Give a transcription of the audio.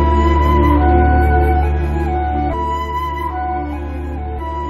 (no speech)